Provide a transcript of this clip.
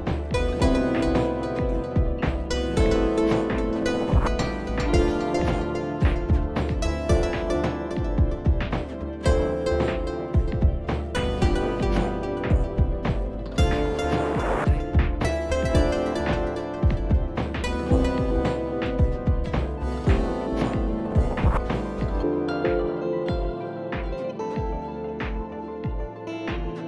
(no speech)